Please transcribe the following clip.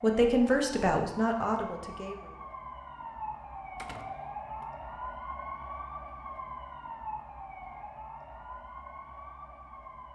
What they conversed about was not audible to Gabriel.